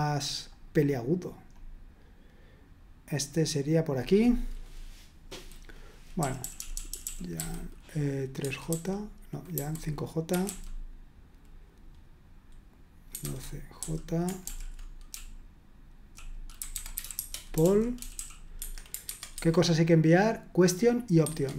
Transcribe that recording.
más peliagudo. Este sería por aquí. Bueno, ya 3J, no, ya 5J, 12J, Paul. ¿Qué cosas hay que enviar? Question y option.